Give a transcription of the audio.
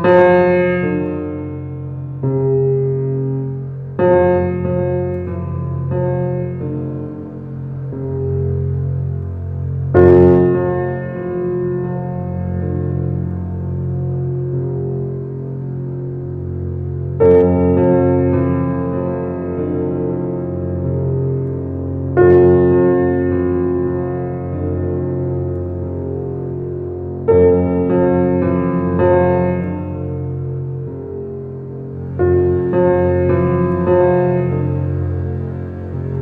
(no speech)